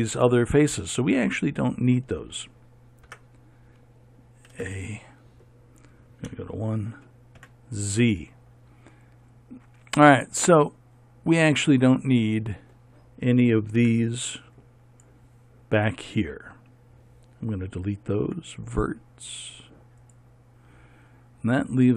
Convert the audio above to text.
these other faces, so we actually don't need those. I'm going to go to 1, Z. All right, so we actually don't need any of these back here. I'm going to delete those verts. And that leaves